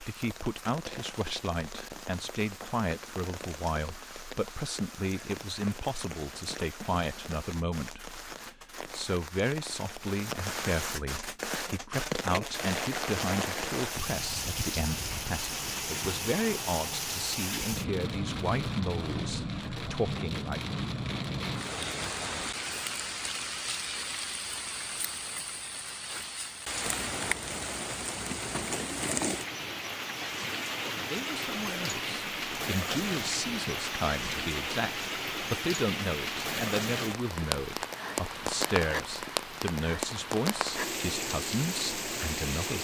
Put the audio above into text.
Dickie put out his rushlight and stayed quiet for a little while, but presently it was impossible to stay quiet another moment. So very softly and carefully he crept out and hid behind a tall press at the end of the passage. It was very odd to see and hear these white moles talking like they were somewhere else, in Julius Caesar's time to be exact, but they don't know it, and they never will know it. Up the stairs, the nurse's voice, his cousin's, and another